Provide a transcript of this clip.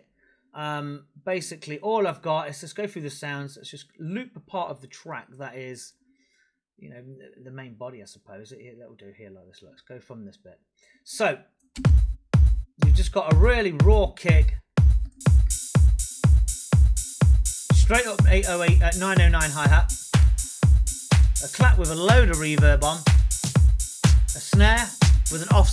Basically, all I've got is just go through the sounds. Let's just loop a part of the track that is, you know, the main body, I suppose. That will do here like this. Let's go from this bit. So you've just got a really raw kick, straight up 808 909 hi-hat, a clap with a load of reverb on, a snare with an offset.